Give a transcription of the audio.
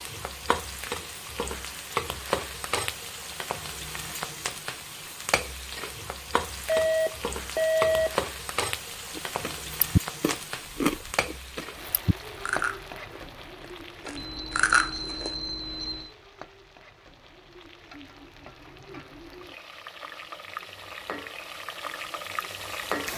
(no speech)